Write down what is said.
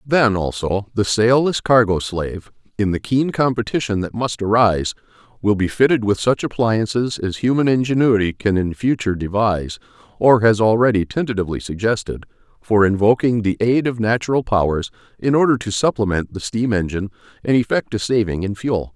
Then, also, the sailless cargo slave, in the keen competition that must arise, will be fitted with such appliances as human ingenuity can in future devise, or has already tentatively suggested, for invoking the aid of natural powers in order to supplement the steam engine and effect a saving in fuel.